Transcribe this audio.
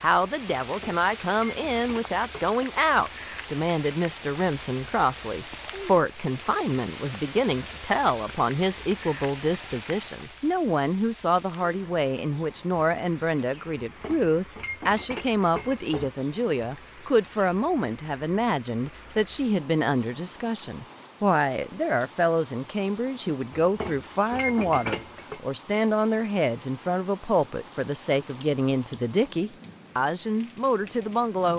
"How the devil can I come in without going out?" demanded Mr. Remsen crossly, for confinement was beginning to tell upon his equable disposition. No one who saw the hearty way in which Nora and Brenda greeted Ruth as she came up with Edith and Julia could for a moment have imagined that she had been under discussion. "Why, there are fellows in Cambridge who would go through fire and water, or stand on their heads in front of a pulpit for the sake of getting into the dickey." "I sh'n motor to the bungalow."